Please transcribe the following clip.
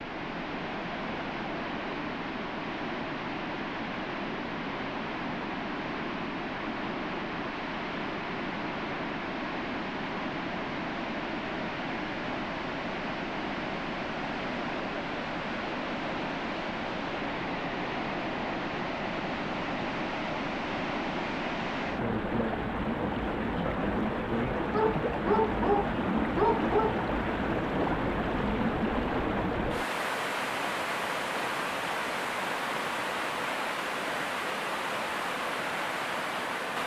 (no speech)